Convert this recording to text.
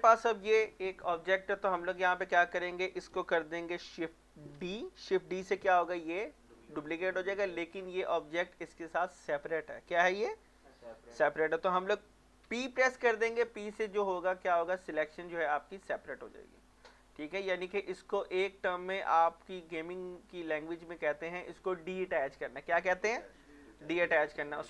पास अब ये एक ऑब्जेक्ट है, तो हम लोग यहाँ पे क्या करेंगे, इसको कर देंगे शिफ्ट डी से क्या होगा, ये डुप्लीकेट हो जाएगा, लेकिन ये ऑब्जेक्ट इसके साथ सेपरेट है। क्या है ये? सेपरेट है। तो हम लोग P प्रेस कर देंगे, P से जो होगा क्या होगा, सिलेक्शन जो है आपकी सेपरेट हो जाएगी। ठीक है, यानी कि इसको एक टर्म में आपकी गेमिंग की लैंग्वेज में कहते हैं इसको डी अटैच करना। क्या कहते हैं? डी अटैच करना।